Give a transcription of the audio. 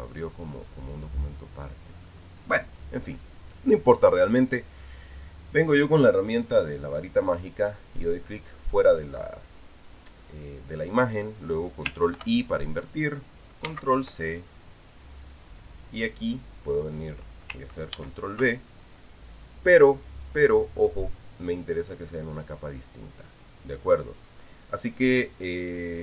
abrió como un documento aparte. Bueno, en fin, no importa realmente. Vengo yo con la herramienta de la varita mágica y doy clic fuera de la imagen, luego control I para invertir, control C, y aquí puedo venir y hacer control V, pero ojo, me interesa que sea en una capa distinta, ¿de acuerdo? Así que